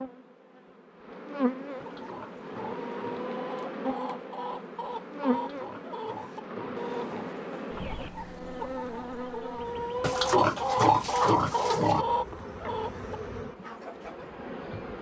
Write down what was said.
(no speech)